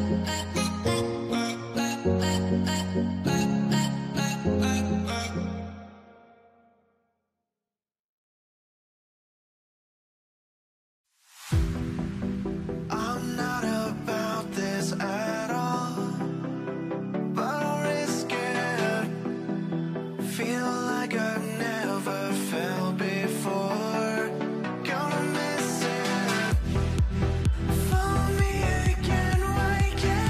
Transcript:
(no speech)